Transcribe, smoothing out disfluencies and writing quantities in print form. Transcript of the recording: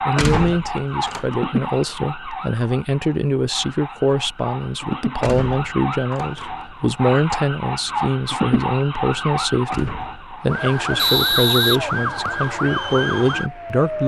and you will maintain this credit in Ulster, and having entered into a secret correspondence with the parliamentary generals, was more intent on schemes for his own personal safety than anxious for the preservation of his country or religion. Dark